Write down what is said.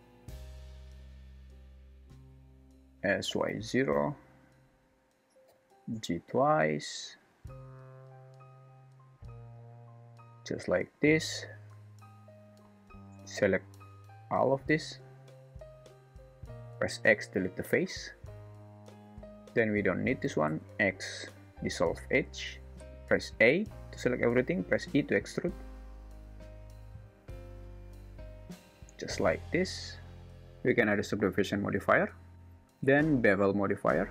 sy0, g twice, just like this. Select all of this, press X, delete the face. Then we don't need this one. X, dissolve edge, press A to select everything, press E to extrude, just like this. We can add a subdivision modifier, then bevel modifier,